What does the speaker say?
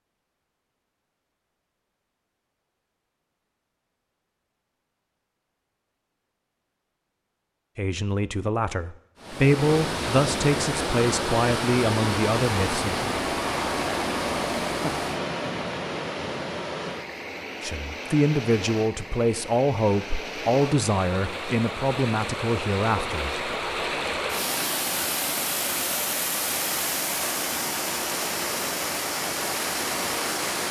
Occasionally to the latter. Fable thus takes its place quietly among the other myths of the individual to place all hope, all desire in a problematical hereafter.